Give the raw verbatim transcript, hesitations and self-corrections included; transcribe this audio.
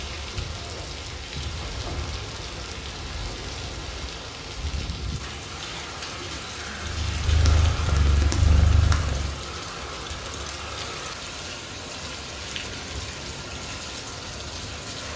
(no speech)